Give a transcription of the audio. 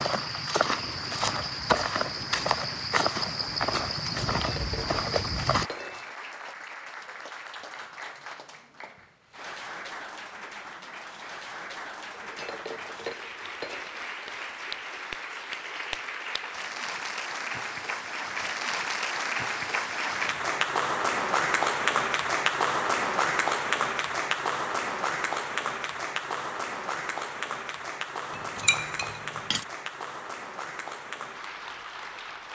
(no speech)